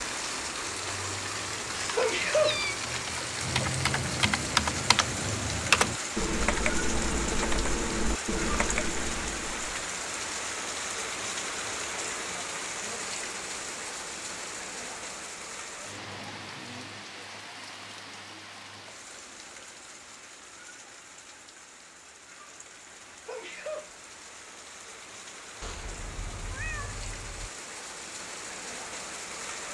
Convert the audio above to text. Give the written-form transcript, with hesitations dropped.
(no speech)